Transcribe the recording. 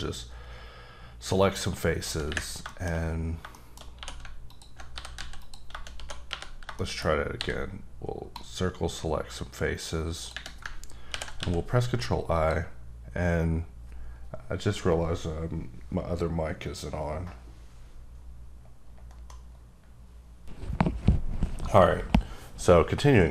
just select some faces and let's try that again. We'll circle select some faces and we'll press Ctrl-I, and I just realized my other mic isn't on. All right, so continuing